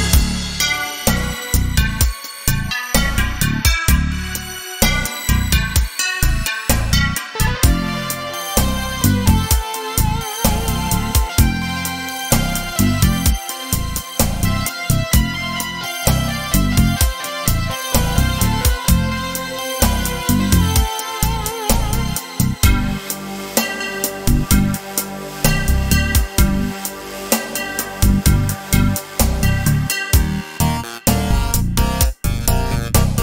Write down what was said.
(no speech)